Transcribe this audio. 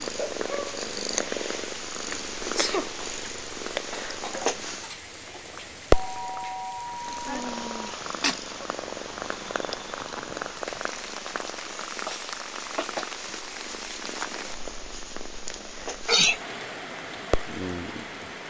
(no speech)